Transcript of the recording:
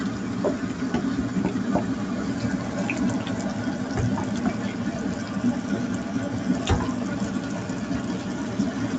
(no speech)